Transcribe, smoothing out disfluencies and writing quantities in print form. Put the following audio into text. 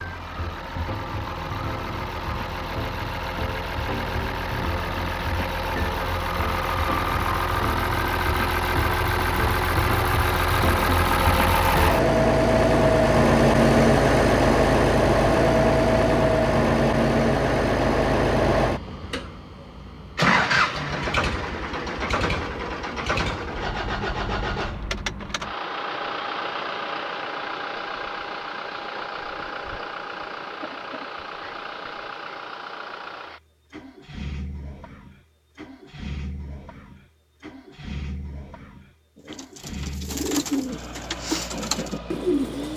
(no speech)